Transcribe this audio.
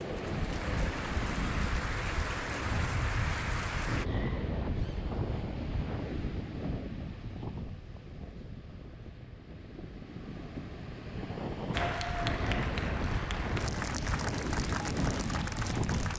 (no speech)